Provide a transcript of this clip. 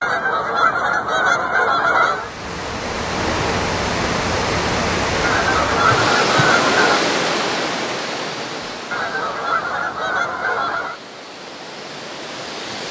(no speech)